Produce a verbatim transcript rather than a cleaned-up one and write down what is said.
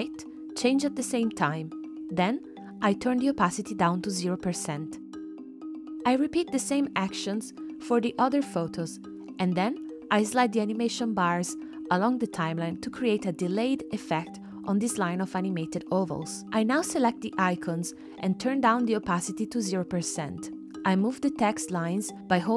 change at the same time. Then, I turn the opacity down to zero percent. I repeat the same actions for the other photos, and then I slide the animation bars along the timeline to create a delayed effect on this line of animated ovals. I now select the icons and turn down the opacity to zero percent. I move the text lines by holding